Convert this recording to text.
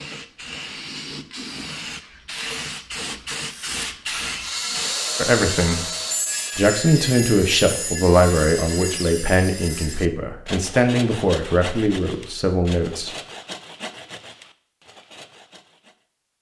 For everything, Jackson turned to a shelf of the library on which lay pen, ink, and paper, and standing before it rapidly wrote several notes.